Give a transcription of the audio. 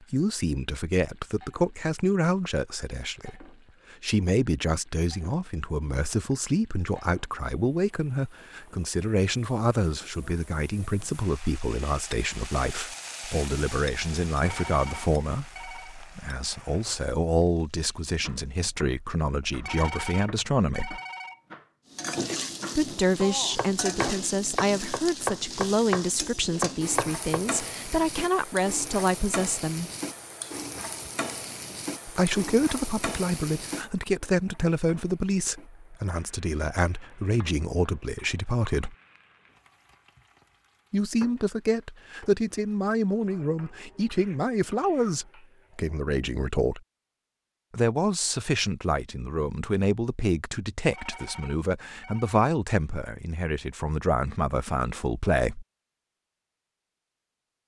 "You seem to forget that the cook has neuralgia," said Eshley. "She may be just dozing off into a merciful sleep, and your outcry will waken her. Consideration for others should be the guiding principle of people in our station of life. All deliberations in life regard the former, as also all disquisitions in history, chronology, geography, and astronomy." "Good dervish," answered the princess, "I have heard such glowing descriptions of these 3 things that I cannot rest till I possess them." "I shall go to the public library and get them to telephone for the police," announced Adela, and, raging audibly, she departed. "You seem to forget that it's in my morning room, eating my flowers," came the raging retort. There was sufficient light in the room to enable the pig to detect this manoeuvre, and the vile temper inherited from the drowned mother found full play.